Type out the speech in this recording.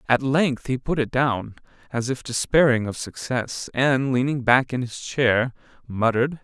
At length he put it down, as if despairing of success, and, leaning back in his chair, muttered,